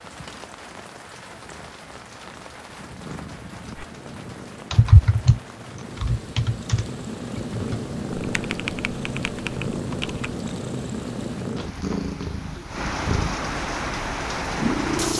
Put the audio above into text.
(no speech)